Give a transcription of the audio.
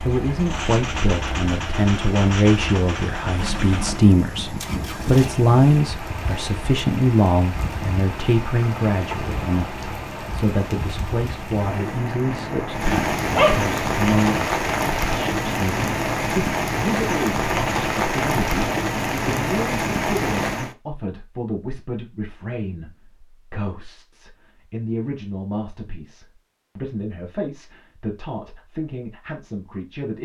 So it isn't quite built on the 10-to-1 ratio of your high-speed steamers, but its lines are sufficiently long and they're tapering gradually enough so that the displaced water easily slips offered for the whispered refrain, "Ghosts," in the original masterpiece. Written in her face, the tart, thinking, handsome creature that